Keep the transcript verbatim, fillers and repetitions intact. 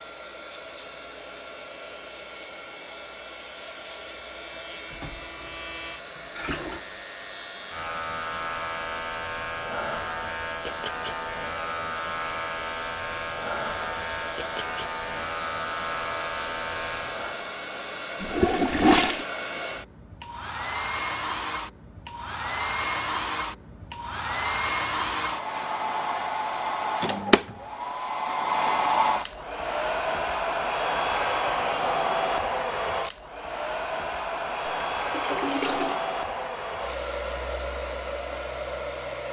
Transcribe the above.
(no speech)